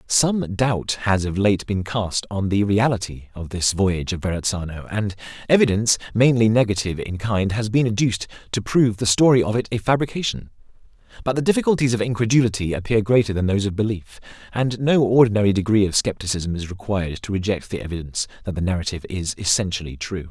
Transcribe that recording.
Some doubt has of late been cast on the reality of this voyage of Verrazzano, and evidence, mainly negative in kind, has been adduced to prove the story of it a fabrication. But the difficulties of incredulity appear greater than those of belief, and no ordinary degree of skepticism is required to reject the evidence that the narrative is essentially true.